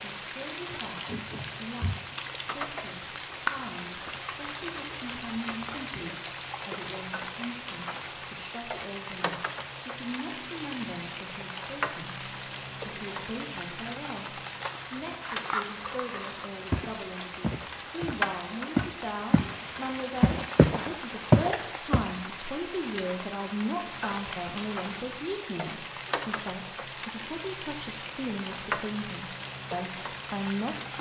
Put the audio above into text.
Stereotypes like status, size, or physical insignia as a way of attention to trust others. If you must remember what you have spoken, if you say so, farewell. Next is a photo with double entry. Really well. May we sit down, mademoiselle? This is the first time for 20 years that I have not found her on a Wednesday evening, he said, with a sudden touch of feeling which became him. Well, I'm not